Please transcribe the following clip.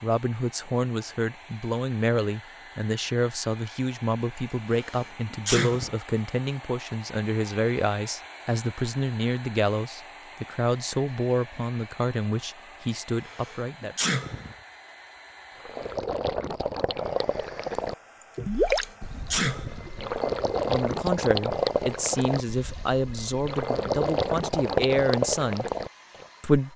Robin Hood's horn was heard blowing merrily, and the sheriff saw the huge mob of people break up into billows of contending portions under his very eyes. As the prisoner neared the gallows, the crowd so bore upon the cart in which he stood upright that... On the contrary, it seems as if I absorbed a double quantity of air and sun. 'Twould